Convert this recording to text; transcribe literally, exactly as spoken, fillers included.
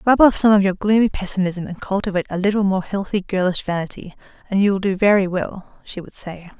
Rub off some of your gloomy pessimism and cultivate a little more healthy girlish vanity, and you will do very well, she would say.